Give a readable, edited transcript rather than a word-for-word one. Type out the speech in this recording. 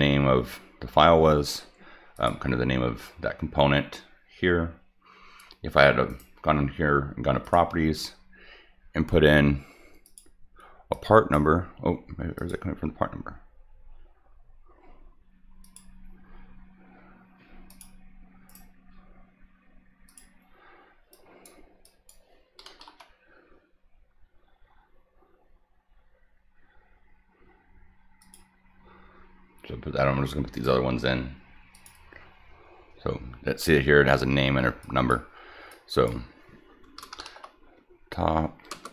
name of the file was, kind of the name of that component here. If I had gone in here and gone to properties and put in a part number, oh, or is it coming from the part number? So put that on. I'm just going to put these other ones in. So let's see it here. It has a name and a number. So top